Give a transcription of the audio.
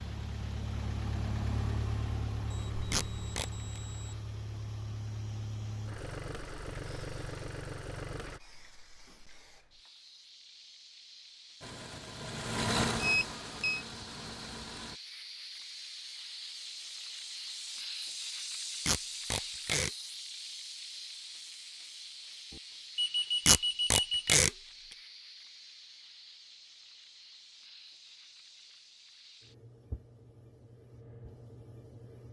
(no speech)